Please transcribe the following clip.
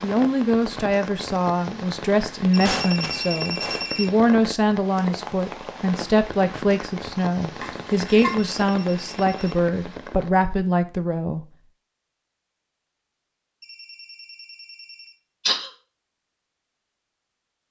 The only ghost I ever saw was dressed in Mechlin sew. He wore no sandal on his foot, and stepped like flakes of snow. His gait was soundless like the bird, but rapid like the roe.